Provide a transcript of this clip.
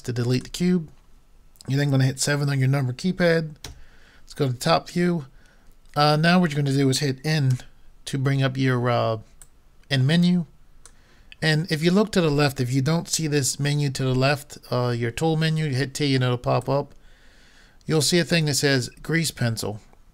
to delete the cube. You're then going to hit 7 on your number keypad. Let's go to top view. Now what you're going to do is hit N to bring up your end menu. And if you look to the left, if you don't see this menu to the left, your tool menu, you hit T and it'll pop up. You'll see a thing that says grease pencil.